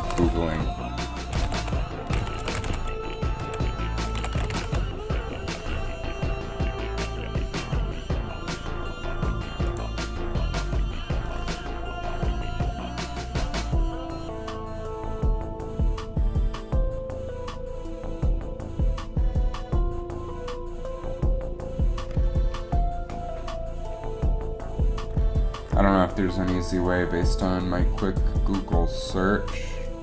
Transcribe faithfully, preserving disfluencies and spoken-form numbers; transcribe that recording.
Googling. I don't know if there's an easy way based on my quick Google search